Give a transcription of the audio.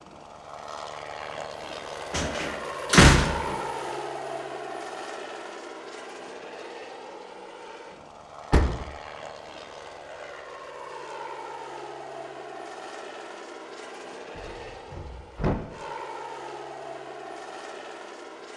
(no speech)